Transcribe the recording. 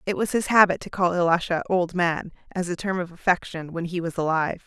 It was his habit to call Elisha "old man" as a term of affection when he was alive.